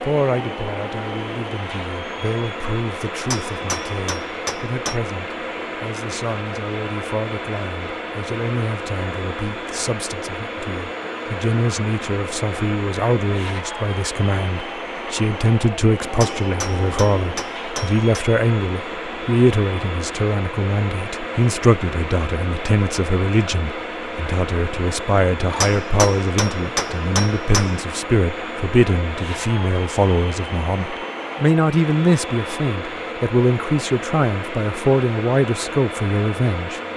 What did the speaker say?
Before I depart, I will leave them to you. They will prove the truth of my tale. But at present, as the sun's already far declined, I shall only have time to repeat the substance of it to you. The generous nature of Safie was outraged by this command. She attempted to expostulate with her father, but he left her angrily, reiterating his tyrannical mandate. He instructed her daughter in the tenets of her religion, and taught her to aspire to higher powers of intellect and an independence of spirit forbidden to the female followers of Muhammad. May not even this be a feint that will increase your triumph by affording a wider scope for your revenge?